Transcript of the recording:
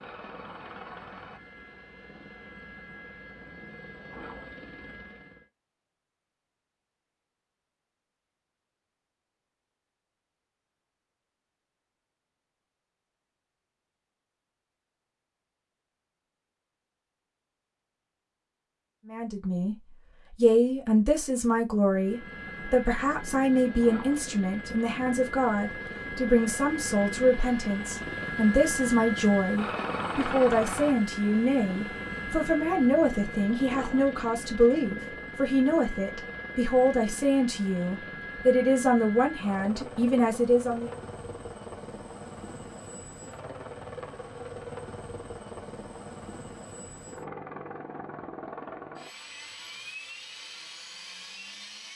Commanded me, yea, and this is my glory, that perhaps I may be an instrument in the hands of God, to bring some soul to repentance, and this is my joy. Behold, I say unto you, nay. For if a man knoweth a thing, he hath no cause to believe, for he knoweth it. Behold, I say unto you, that it is on the one hand, even as it is on the other.